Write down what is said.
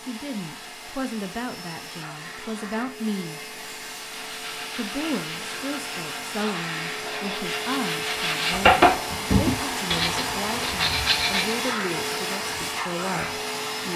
He didn't. 'Twasn't about that, John. 'Twas about me. The boy still spoke sullenly, with his eyes turned red. They put him in his quiet house and drew the roots to their speech for a while.